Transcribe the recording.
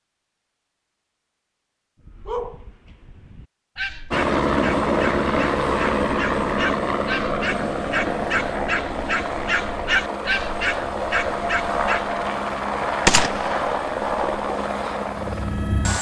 (no speech)